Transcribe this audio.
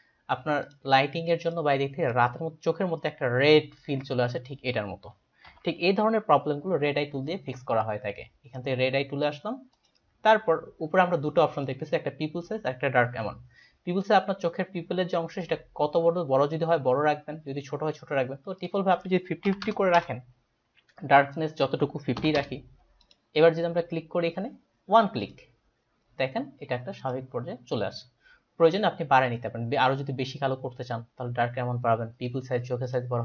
আপনার লাইটিং এর জন্য বাইরে থেকে রাতের মধ্যে চোখের মধ্যে একটা রেড ফিল চলে আসে, ঠিক এটার মতো। ঠিক এই ধরনের প্রবলেমগুলো রেড আই টুল দিয়ে ফিক্স করা হয় থাকে। এখান থেকে রেড আই টুলে আসলাম, তারপর উপরে আমরা দুটো অপশন দেখতেছি, একটা পিপল সাইজ, একটা ডার্ক অ্যামাউন্ট। পিপল সাইজ আপনার চোখের পিপলের যে অংশ সেটা কত বড় যদি হয় বড় রাখবেন, যদি ছোট হয় ছোট রাখবেন। তো ডিফল্ট ভাবে আপনি যদি 50-50 করে রাখেন, ডার্কনেস যতটুকু 50 রাখি। এবার যদি আমরা ক্লিক করি এখানে 1 ক্লিক, দেখেন এটা একটা স্বাভাবিক পর্যায়ে চলে আসে। প্রয়োজনে আপনি বাড়ায় নিতে পারেন, আরো যদি বেশি কালো করতে চান তাহলে ডার্ক অ্যামাউন্ট বাড়াবেন, পিপল সাইজ চোখের সাইজ বড়